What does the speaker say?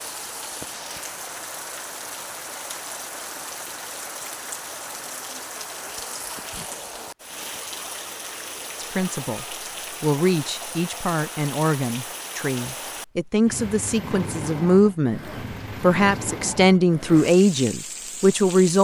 Principle will reach each part and organ tree. It thinks of the sequences of movement, perhaps extending through ages, which will result